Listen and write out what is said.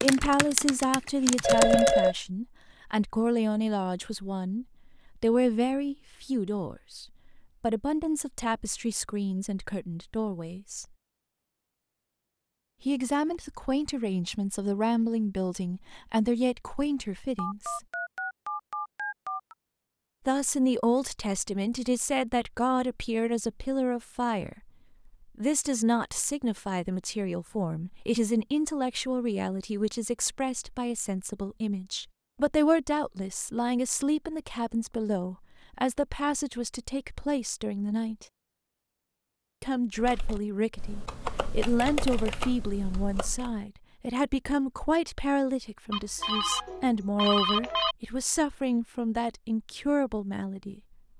in palaces after the Italian fashion, and Corleone Lodge was one, there were very few doors, but abundance of tapestry screens and curtained doorways. He examined the quaint arrangements of the rambling building and their yet quainter fittings. Thus in the Old Testament it is said that God appeared as a pillar of fire. This does not signify the material form. It is an intellectual reality which is expressed by a sensible image. But they were doubtless lying asleep in the cabins below, as the passage was to take place during the night. Become dreadfully rickety, it leant over feebly on one side. It had become quite paralytic from disuse, and moreover, it was suffering from that incurable malady,